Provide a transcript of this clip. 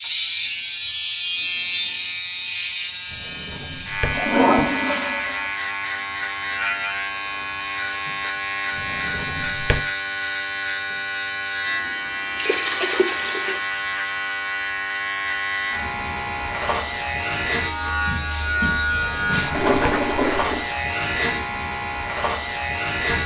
(no speech)